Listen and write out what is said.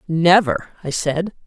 Never, I said.